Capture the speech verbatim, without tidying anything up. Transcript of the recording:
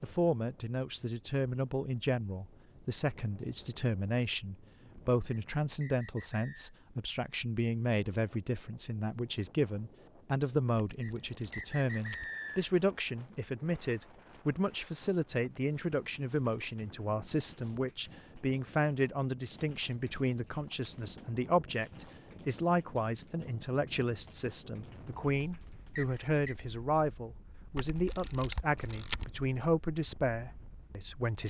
The former denotes the determinable in general, the second its determination, both in a transcendental sense, abstraction being made of every difference in that which is given, and of the mode in which it is determined. This reduction, if admitted, would much facilitate the introduction of emotion into our system, which, being founded on the distinction between the consciousness and the object, is likewise an intellectualist system. The Queen, who had heard of his arrival, was in the utmost agony between hope and despair when 'tis